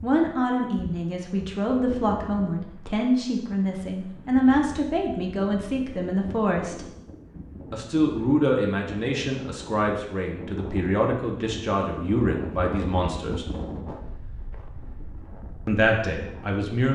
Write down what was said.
One autumn evening, as we drove the flock homeward, 10 sheep were missing, and the master bade me go and seek them in the forest. A still ruder imagination ascribes rain to the periodical discharge of urine by these monsters. On that day, I was merely